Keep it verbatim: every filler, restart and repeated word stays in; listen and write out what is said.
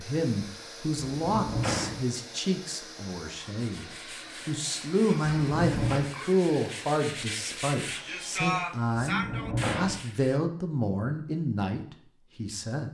him whose locks his cheeks o'ershade, who slew my life by cruel hard despite. Saint I, hast veiled the morn in night, he said.